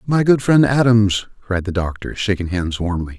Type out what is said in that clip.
"My good friend Adams," cried the doctor, shaking hands warmly.